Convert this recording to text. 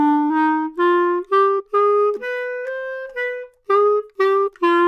(no speech)